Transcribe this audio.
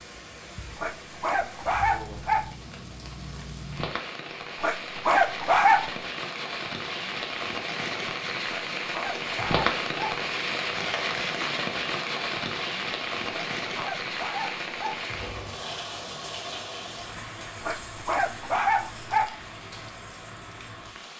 (no speech)